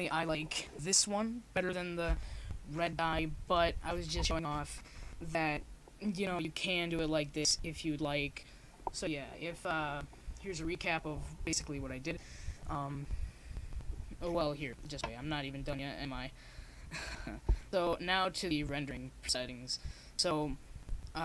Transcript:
I like this one better than the red dye, but I was just showing off that, you know, you can do it like this if you'd like. So yeah, here's a recap of basically what I did. Well, here, just wait, I'm not even done yet, am I? So now to the rendering settings. So